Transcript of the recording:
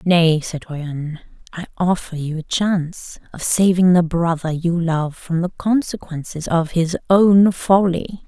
"Nay, citoyen, I offer you a chance of saving the brother you love from the consequences of his own folly."